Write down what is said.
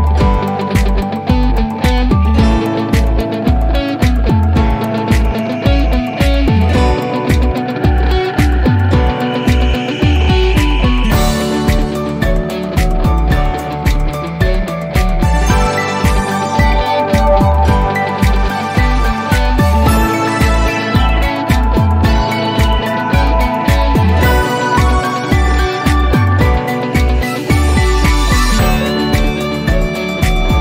(no speech)